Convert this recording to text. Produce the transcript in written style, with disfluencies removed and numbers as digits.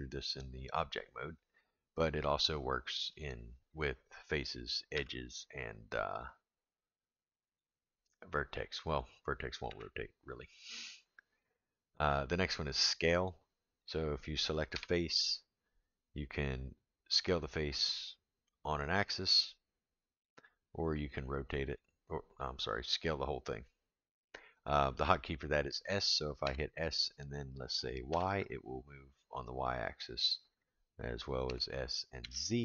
do this in the object mode, but it also works with faces, edges, and vertex. Well, vertex won't rotate really. The next one is scale. So if you select a face, you can scale the face on an axis, or you can rotate it, or I'm sorry, scale the whole thing. The hotkey for that is S, so if I hit S and then let's say Y, it will move on the Y axis, as well as S and Z.